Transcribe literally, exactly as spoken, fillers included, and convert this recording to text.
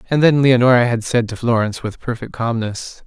And then Leonora had said to Florence with perfect calmness,